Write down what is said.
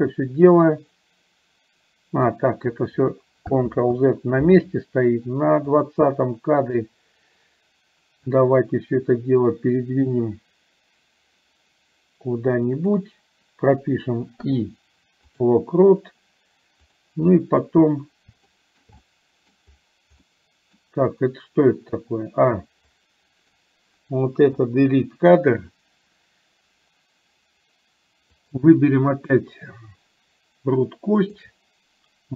это все дело. Так, это все Ctrl-Z на месте стоит. На 20 кадре давайте все это дело передвинем куда-нибудь. Пропишем и локрот. Ну и потом... Так, это что это такое? Вот это delete кадр. Выберем опять root кость.